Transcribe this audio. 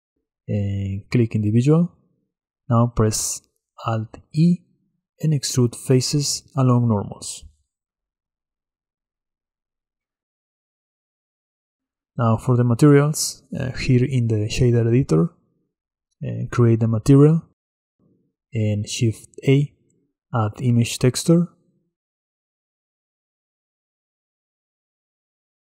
click individual. Now press Alt E and extrude faces along normals. Now for the materials, here in the shader editor, create the material and Shift A, add image texture.